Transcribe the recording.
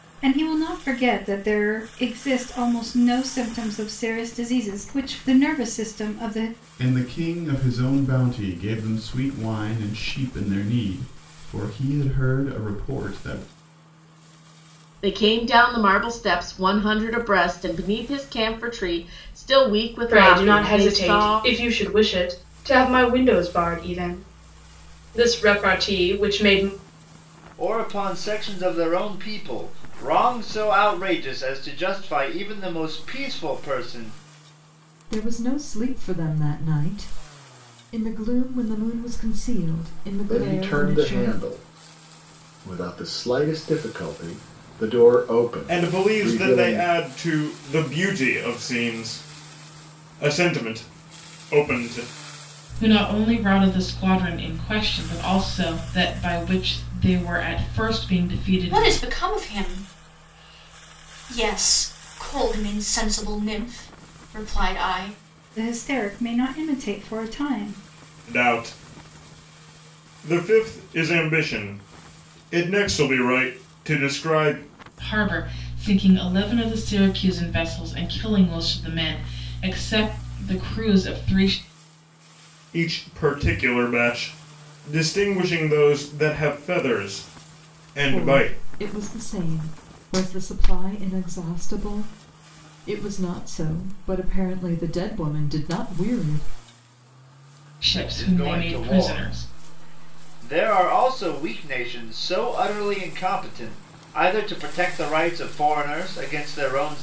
And he will not forget that there exist almost no symptoms of serious diseases, which the nervous system of the... And the king of his own bounty gave them sweet wine and sheep in their need, for he had heard a report that... They came down the marble steps 100 abreast, and beneath his camphor tree, still weak with laughter, do not hesitate, if you should wish it, to have my windows barred even. This repartee, which made... Or upon sections of their own people, wrongs so outrageous as to justify even the most peaceful person. There was no sleep for them that night. In the gloom when the moon was concealed, in the glare... Then he turned the handle. Without the slightest difficulty, the door opened. And believes that they add to the beauty of scenes. A sentiment opened. Who not only routed the squadron in question, but also that by which they were at first being defeated. What has become of him? Yes, call him insensible nymph, replied I. The hysteric may not imitate for a time. Doubt. The fifth is ambition. It next will be right to describe harbor, sinking 11 of the Syracusan vessels and killing most of the men, except the crews of 3 each particular batch, distinguishing those that have feathers and bite. It was the same. Was the supply inexhaustible? It was not so, but apparently the dead woman did not weary ships whom they made prisoners. There are also weak nations so utterly incompetent either to protect the rights of foreigners against their own